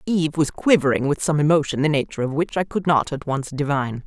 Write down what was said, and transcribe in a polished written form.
Eve was quivering with some emotion the nature of which I could not at once divine.